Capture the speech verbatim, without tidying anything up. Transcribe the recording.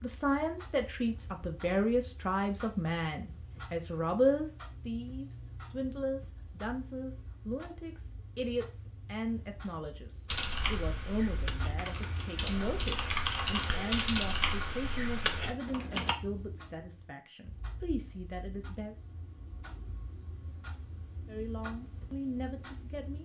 the science that treats of the various tribes of man as robbers, thieves, swindlers, dunces, lunatics, idiots, and ethnologists. It was almost as bad as it's taking notice, and anti-multiplication was as evident as Gilbert's satisfaction. Do you see that it is bad? Very long, never to forget me?